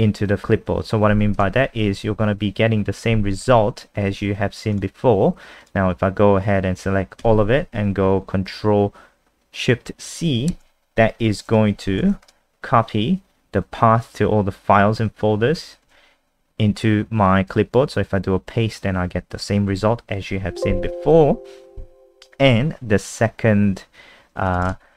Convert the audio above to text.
into the clipboard. So what I mean by that is you're going to be getting the same result as you have seen before. Now if I go ahead and select all of it and go Control Shift C, that is going to copy the path to all the files and folders into my clipboard. So if I do a paste, then I get the same result as you have seen before. And the second